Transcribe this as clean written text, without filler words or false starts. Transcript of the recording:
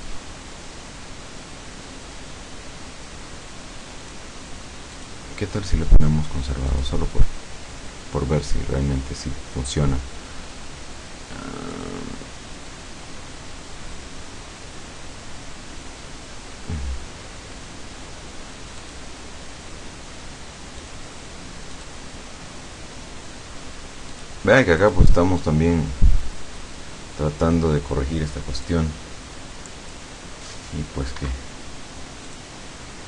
¿Qué tal si le ponemos conservado? Solo por ver si realmente sí funciona. Vean que acá pues estamos también tratando de corregir esta cuestión y pues que